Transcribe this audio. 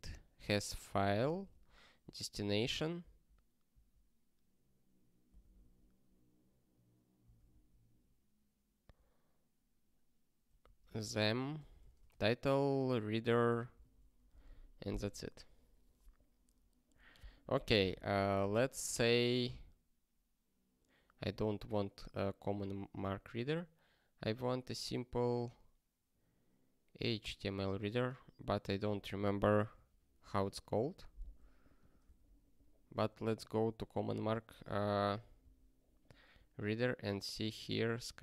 has file destination them title reader, and that's it. Okay, let's say I don't want a common mark reader. I want a simple HTML reader, but I don't remember how it's called. But let's go to common mark reader and see here